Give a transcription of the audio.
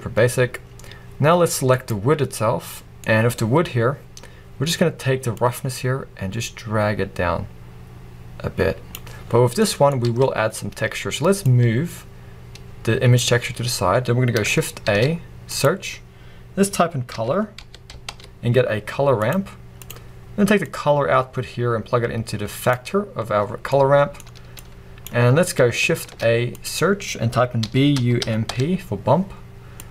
for basic. Now let's select the wood itself, and with the wood here, we're just going to take the roughness here and just drag it down a bit. But with this one, we will add some texture. So let's move the image texture to the side. Then we're going to go Shift A, search. Let's type in color and get a color ramp. Then take the color output here and plug it into the factor of our color ramp. And let's go Shift A, search, and type in BUMP for bump.